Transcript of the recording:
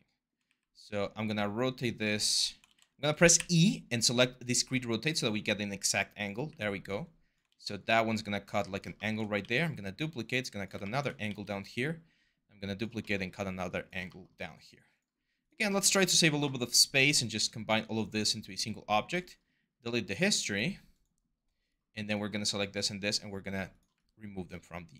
So I'm going to rotate this. I'm going to press E and select discrete rotate so that we get an exact angle. There we go. So that one's going to cut like an angle right there. I'm going to duplicate. It's going to cut another angle down here. I'm going to duplicate and cut another angle down here. Again, let's try to save a little bit of space and just combine all of this into a single object. Delete the history. And then we're going to select this and this, and we're going to remove them from the